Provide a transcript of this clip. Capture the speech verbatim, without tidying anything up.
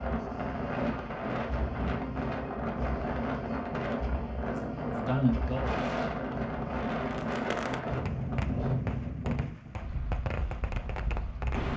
Done and go.